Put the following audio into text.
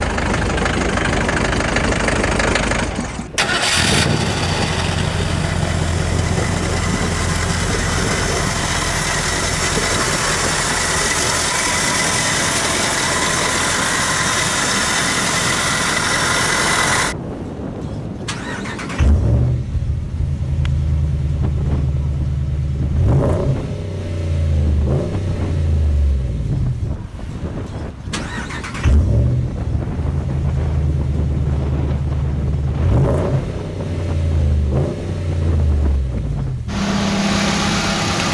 (no speech)